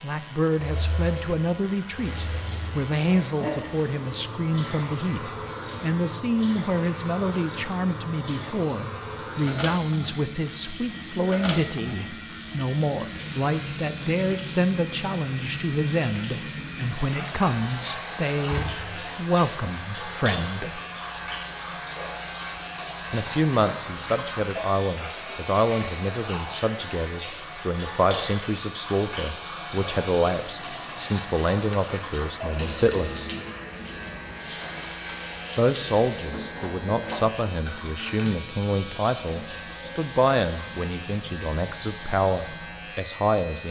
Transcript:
Blackbird has fled to another retreat, where the hazels afford him a screen from the heat, and the scene where his melody charmed me before resounds with his sweet flowing ditty. No more life that dares send a challenge to his end, and when it comes, say, welcome, friend. In a few months we subjugated Ireland, as Ireland had never been subjugated during the 5 centuries of slaughter which had elapsed since the landing of the first Norman settlers. Those soldiers who would not suffer him to assume the kingly title stood by him when he ventured on acts of power as high as